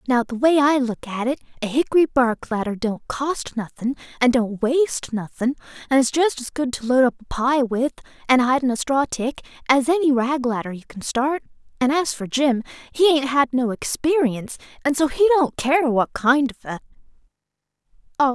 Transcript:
Now, the way I look at it, a hickory bark ladder don't cost nothing and don't waste nothing, and it's just as good to load up a pie with and hide in a straw tick as any rag ladder you can start. And as for Jim, he ain't had no experience, and so he don't care what kind of a